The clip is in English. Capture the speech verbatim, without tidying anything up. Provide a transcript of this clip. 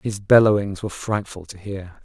His bellowings were frightful to hear.